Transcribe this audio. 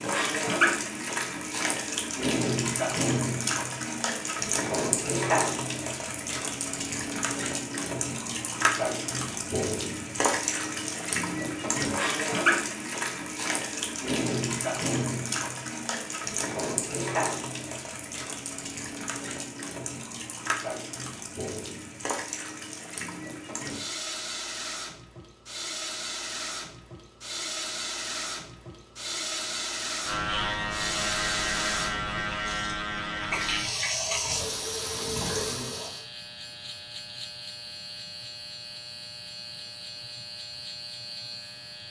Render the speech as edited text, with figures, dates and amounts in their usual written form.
(no speech)